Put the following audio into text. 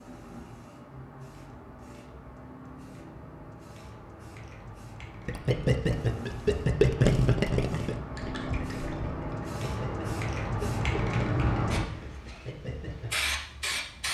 (no speech)